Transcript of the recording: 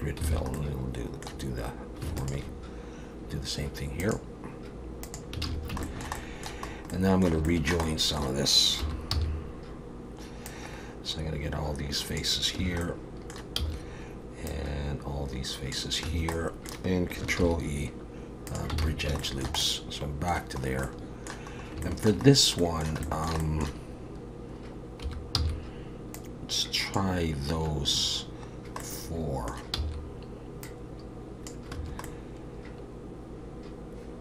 Red Felon will do that for me. Do the same thing here. And now I'm going to rejoin some of this. So I'm going to get all these faces here and all these faces here, and Control E, bridge edge loops. So I'm back to there. And for this one, let's try those 4.